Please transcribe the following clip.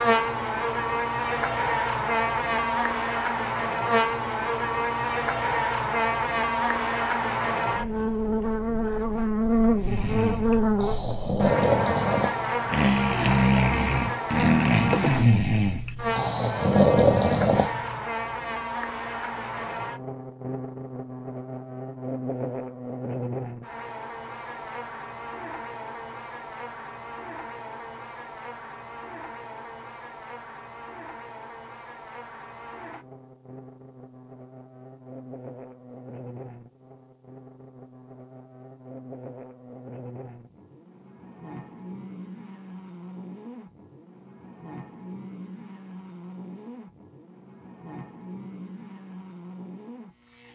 (no speech)